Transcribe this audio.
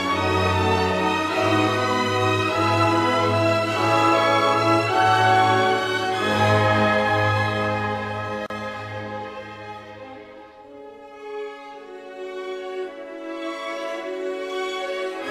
(no speech)